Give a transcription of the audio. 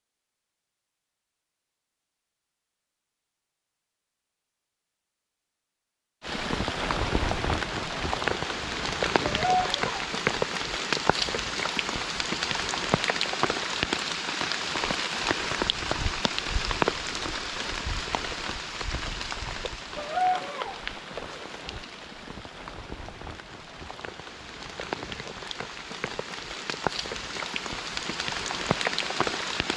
(no speech)